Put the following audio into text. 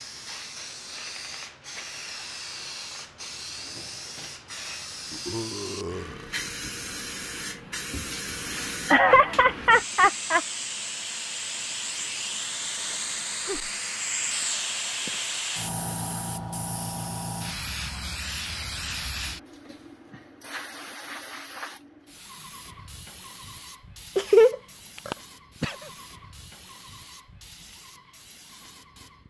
(no speech)